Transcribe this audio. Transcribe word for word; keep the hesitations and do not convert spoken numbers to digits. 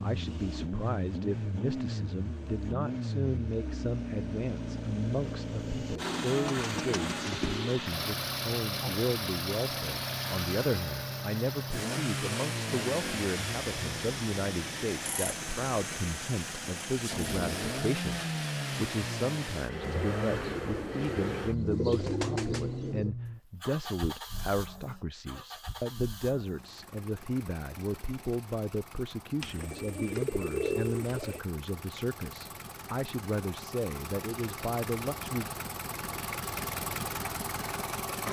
I should be surprised if mysticism did not soon make some advance amongst a people thoroughly engaged in promoting its own worldly welfare. On the other hand, I never perceived amongst the wealthier inhabitants of the United States that proud contempt of physical gratification, which is sometimes to be met with even in the most opulent and desolate aristocracies. But the deserts of the Thebaid were peopled by the persecutions of the emperors and the massacres of the circus. I should rather say that it was by the luxury